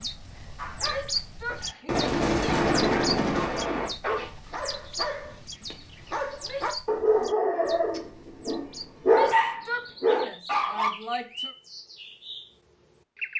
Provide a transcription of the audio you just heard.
(no speech)